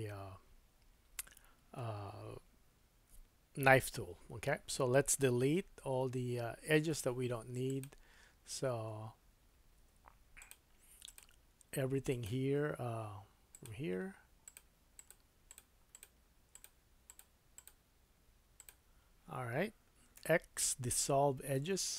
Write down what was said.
knife tool. Okay, so let's delete all the edges that we don't need. So everything here from here all right, X dissolve edges.